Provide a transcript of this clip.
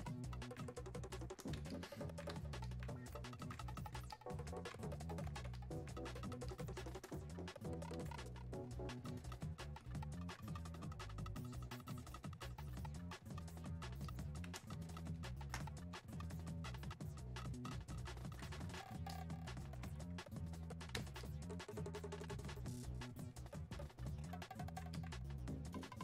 (no speech)